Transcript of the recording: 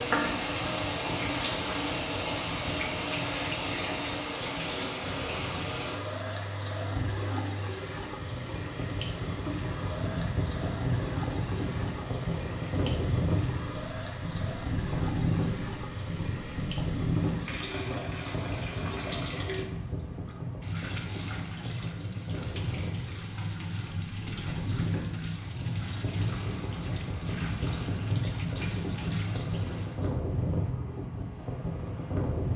(no speech)